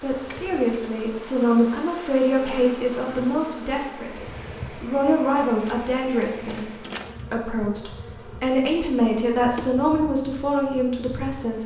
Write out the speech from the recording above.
But seriously, Tsunomu, I'm afraid your case is of the most desperate. Royal rivals are dangerous things. Approached, and intimated that Sir Norman was to follow him to the presence